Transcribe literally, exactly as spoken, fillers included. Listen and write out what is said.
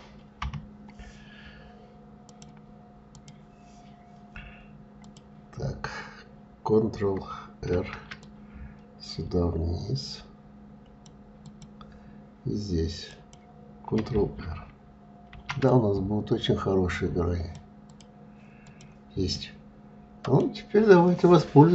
Так, контрол-эр сюда вниз. И здесь контрол-эр. Да, у нас будут очень хорошие грани. Есть. Ну, теперь давайте воспользуемся.